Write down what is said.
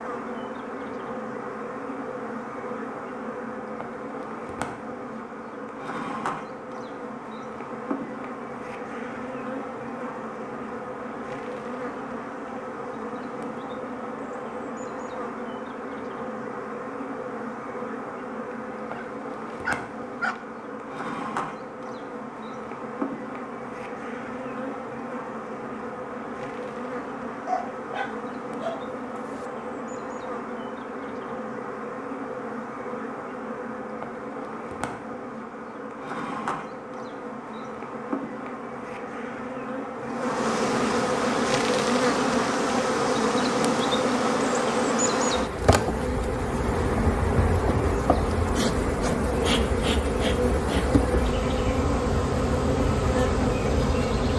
(no speech)